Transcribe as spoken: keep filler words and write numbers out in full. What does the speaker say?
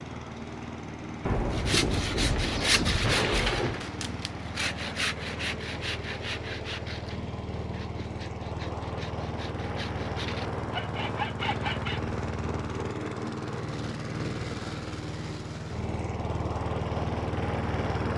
(no speech)